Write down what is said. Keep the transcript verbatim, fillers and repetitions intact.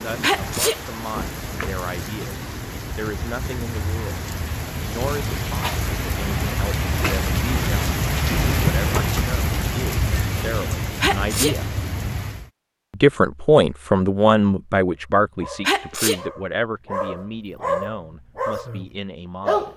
None have brought to mind their ideas. There is nothing in the world, nor is it possible that anything else could ever be done. Whatever is known is necessarily an idea. Different point from the one by which Berkeley seeks to prove that whatever can be immediately known must be in a mind.